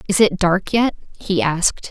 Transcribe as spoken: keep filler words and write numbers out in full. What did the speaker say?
Is it dark yet? He asked.